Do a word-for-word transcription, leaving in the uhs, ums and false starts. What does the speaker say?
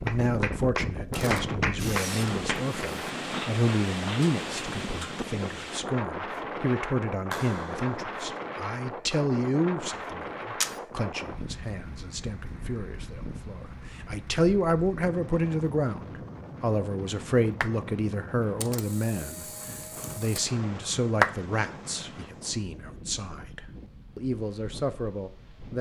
But now that Fortune had cast on his way a nameless orphan, at whom even the meanest could point the finger of scorn, he retorted on him with interest. "I tell you," said the man, clenching his hands and stamping furiously on the floor, "I tell you I won't have her put into the ground." Oliver was afraid to look at either her or the man. They seemed so like the rats he had seen outside. Evils are sufferable.